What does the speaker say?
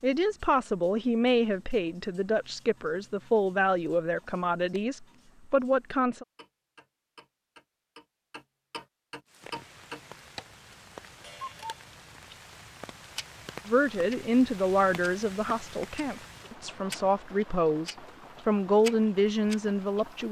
It is possible he may have paid to the Dutch skippers the full value of their commodities, but what consolation? Converted into the larders of the hostile camp, from soft repose, from golden visions and voluptuous